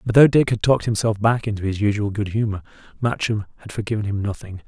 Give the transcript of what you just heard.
But though Dick had talked himself back into his usual good humour, Matcham had forgiven him nothing.